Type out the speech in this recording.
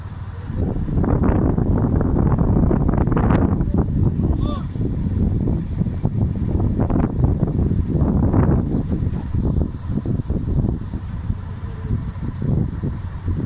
(no speech)